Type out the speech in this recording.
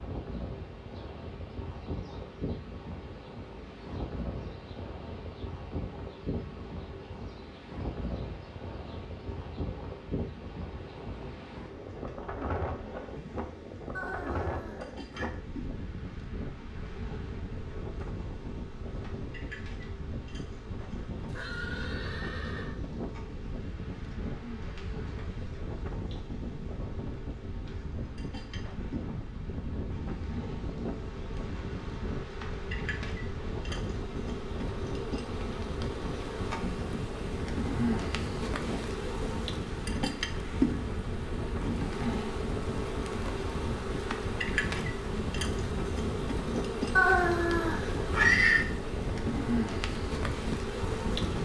(no speech)